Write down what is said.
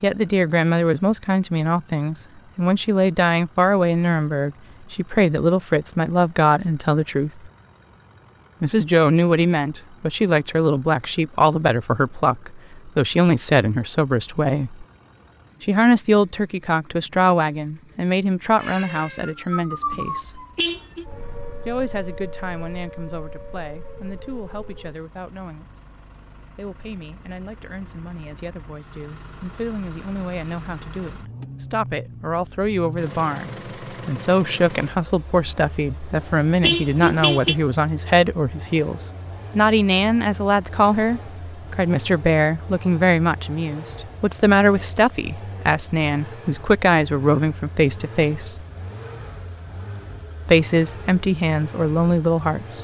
Yet the dear grandmother was most kind to me in all things, and when she lay dying far away in Nuremberg, she prayed that little Fritz might love God and tell the truth. Mrs. Joe knew what he meant, but she liked her little black sheep all the better for her pluck, though she only said in her soberest way. She harnessed the old turkey cock to a straw wagon, and made him trot round the house at a tremendous pace. She always has a good time when Nan comes over to play, and the two will help each other without knowing it. They will pay me, and I'd like to earn some money as the other boys do, and fiddling is the only way I know how to do it. Stop it, or I'll throw you over the barn. And so shook and hustled poor Stuffy, that for a minute he did not know whether he was on his head or his heels. Naughty Nan, as the lads call her, cried Mr. Bear, looking very much amused. What's the matter with Stuffy? Asked Nan, whose quick eyes were roving from face to face. Faces, empty hands, or lonely little hearts.